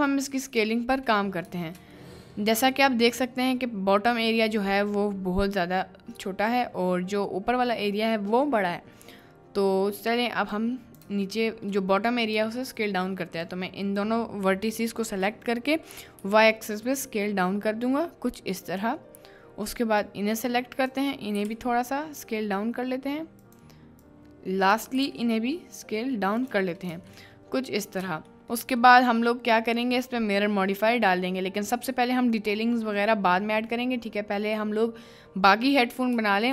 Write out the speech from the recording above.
हम इसकी स्केलिंग पर काम करते हैं। जैसा कि आप देख सकते हैं कि बॉटम एरिया जो है वो बहुत ज़्यादा छोटा है और जो ऊपर वाला एरिया है वो बड़ा है। तो चलें अब हम नीचे जो बॉटम एरिया है उसे स्केल डाउन करते हैं। तो मैं इन दोनों वर्टिसेस को सेलेक्ट करके वाई एक्सिस पे स्केल डाउन कर दूंगा कुछ इस तरह। उसके बाद इन्हें सेलेक्ट करते हैं, इन्हें भी थोड़ा सा स्केल डाउन कर लेते हैं। लास्टली इन्हें भी स्केल डाउन कर लेते हैं कुछ इस तरह। उसके बाद हम लोग क्या करेंगे, इस पर मिरर मॉडिफायर डाल देंगे, लेकिन सबसे पहले हम डिटेलिंग्स वगैरह बाद में ऐड करेंगे, ठीक है। पहले हम लोग बाकी हेडफोन बना लें